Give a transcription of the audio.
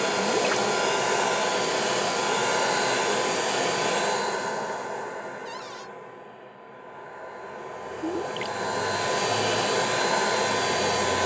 (no speech)